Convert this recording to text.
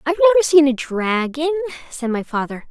"I've never seen a dragon," said my father.